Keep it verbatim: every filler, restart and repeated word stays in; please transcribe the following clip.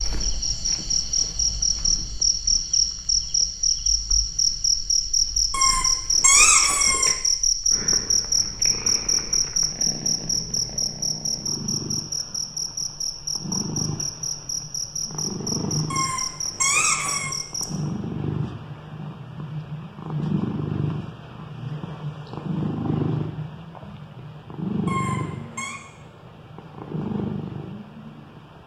(no speech)